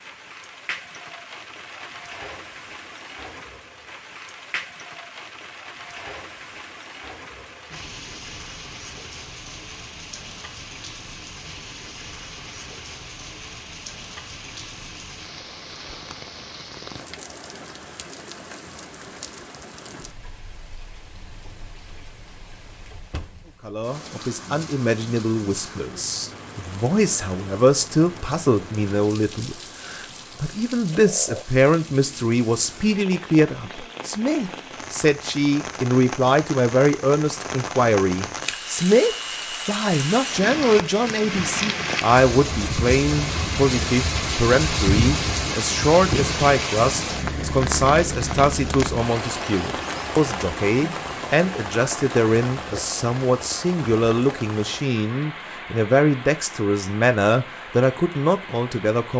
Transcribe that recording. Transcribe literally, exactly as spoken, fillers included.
Color of his unimaginable whiskers. The voice, however, still puzzled me no little. But even this apparent mystery was speedily cleared up. "Smith," said she, in reply to my very earnest inquiry. "Smith? Why, not General John A. B. C." I would be plain, positive, peremptory, as short as pie crust, as concise as Tacitus or Montesquieu. Was jockeyed, and adjusted therein a somewhat singular looking machine, in a very dexterous manner that I could not altogether